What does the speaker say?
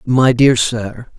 My dear sir,